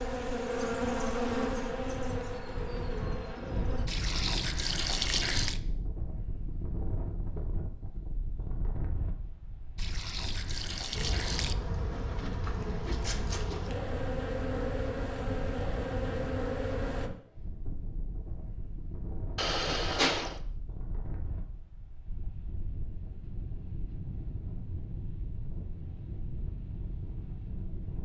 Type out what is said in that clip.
(no speech)